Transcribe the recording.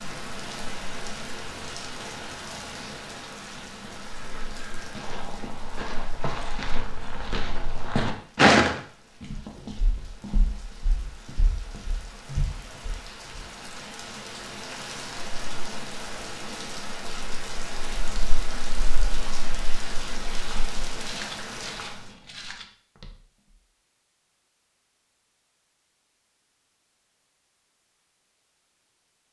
(no speech)